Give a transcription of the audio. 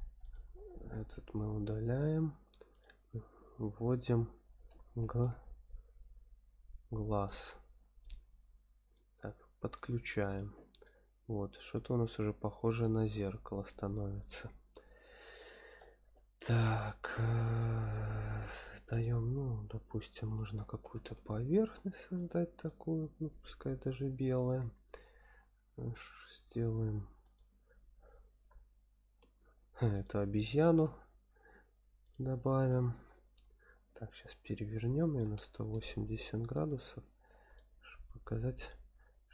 Этот мы удаляем. Вводим глаз. Так, подключаем. Вот, что-то у нас уже похоже на зеркало становится. Так, даем, ну, допустим, можно какую-то поверхность создать такую, ну, пускай даже белая. Сделаем эту обезьяну, добавим. Так, сейчас перевернем ее на 180 градусов, чтобы показать,